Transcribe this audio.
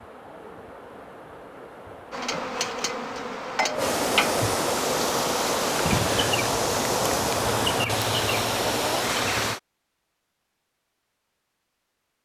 (no speech)